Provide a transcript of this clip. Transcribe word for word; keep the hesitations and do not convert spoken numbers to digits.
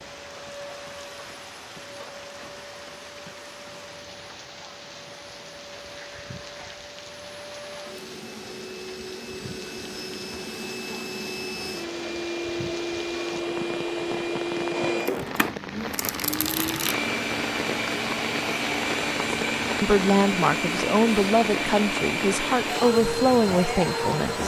Landmark of his own beloved country, his heart overflowing with thankfulness.